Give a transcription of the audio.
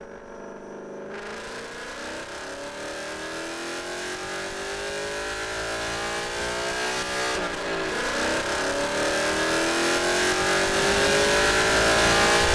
(no speech)